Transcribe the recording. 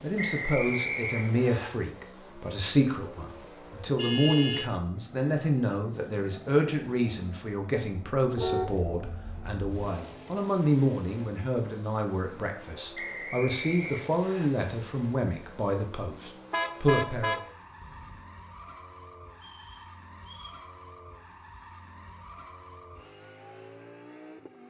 Let him suppose it a mere freak, but a secret one. Until the morning comes, then let him know that there is urgent reason for your getting Provis aboard and away. On a Monday morning, when Herbert and I were at breakfast, I received the following letter from Wemmick by the post. Poor Perry.